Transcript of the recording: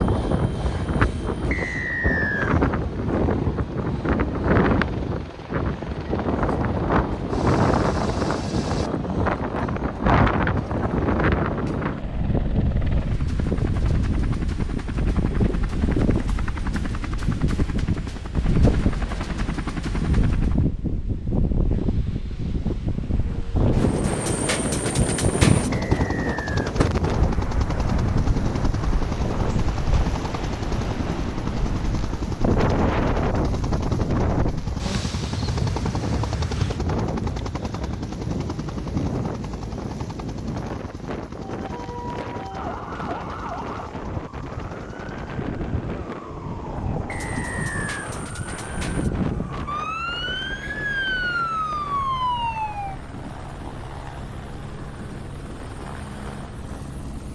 (no speech)